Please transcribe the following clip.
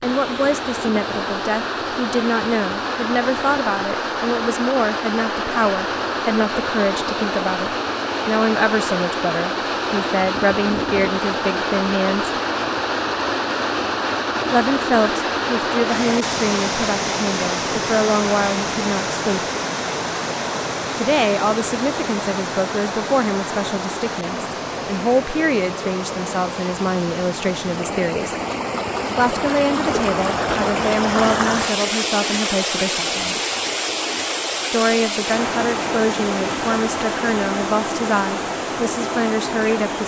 And what was this inevitable death he did not know, had never thought about it, and what was more, had not the power, had not the courage to think about it. "Now I'm ever so much better," he said, rubbing his beard with his big thin hands. Levin felt, withdrew behind the screen and put out the candle, but for a long while he could not sleep. Today, all the significance of his book rose before him with special distinctness, and whole periods ranged themselves in his mind in illustration of his theories. Laska lay under the table. Agafea Mihalovna settled herself in her place with her shotgun. Story of the gunpowder explosion in which poor Mr. Curnow had lost his eye. Mrs. Flanders hurried up the